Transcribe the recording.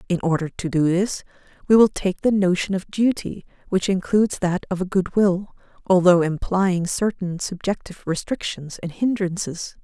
In order to do this, we will take the notion of duty, which includes that of a goodwill, although implying certain subjective restrictions and hindrances.